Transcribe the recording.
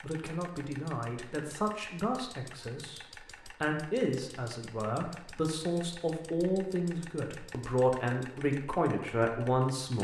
but it cannot be denied that such does exist, and is, as it were, the source of all things good. Broad and Rick Coinature once more.